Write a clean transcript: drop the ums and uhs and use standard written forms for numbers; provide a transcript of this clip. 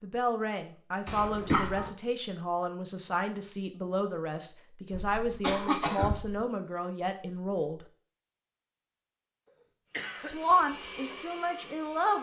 The bell rang. I followed to the recitation hall and was assigned a seat below the rest because I was the only small Sonoma girl yet enrolled. Swan is too much in love